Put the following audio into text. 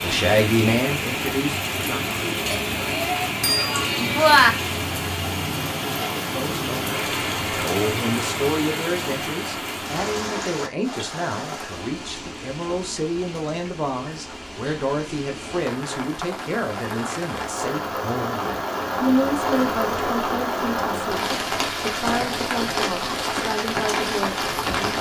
Shaggy man introduced. Wah. Told him the story of their adventures, adding that they were anxious now to reach the Emerald City in the Land of Oz, where Dorothy had friends who would take care of them and send them safe home. The moon sped about 20 feet in sea. The clouds above the water, surrounded by the hills.